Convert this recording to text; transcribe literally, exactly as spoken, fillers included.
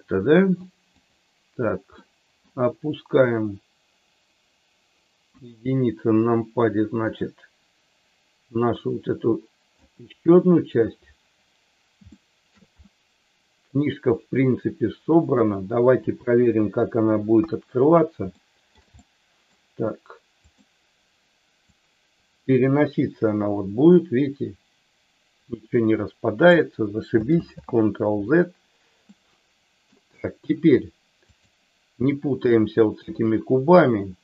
Да? Так, опускаем единицу на нампаде, значит, нашу вот эту еще одну часть. Книжка в принципе собрана. Давайте проверим, как она будет открываться. Так. Переноситься она вот будет, видите. Ничего не распадается. Зашибись. контрол зет. Так, теперь не путаемся вот с этими кубами.